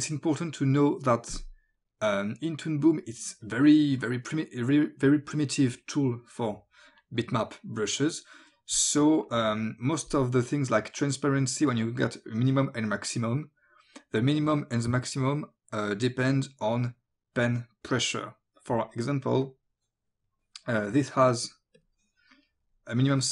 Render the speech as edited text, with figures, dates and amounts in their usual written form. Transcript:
It's important to know that in Toon Boom it's very primitive tool for bitmap brushes. So most of the things like transparency, when you get minimum and maximum, the minimum and the maximum depend on pen pressure. For example, this has a minimum